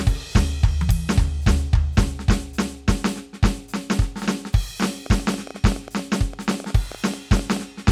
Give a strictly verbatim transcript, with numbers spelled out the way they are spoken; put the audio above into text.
(no speech)